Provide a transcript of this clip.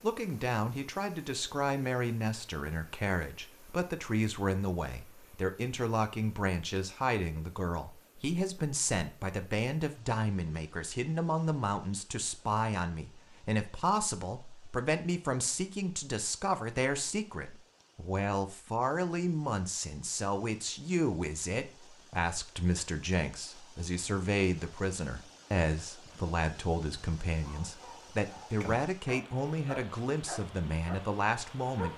Looking down, he tried to descry Mary Nestor in her carriage, but the trees were in the way, their interlocking branches hiding the girl. He has been sent by the band of diamond makers hidden among the mountains to spy on me, and if possible, prevent me from seeking to discover their secret. "Well, Farley Munson, so it's you, is it?" asked Mr. Jenks, as he surveyed the prisoner. As, the lad told his companions, that Eradicate only had a glimpse of the man at the last moment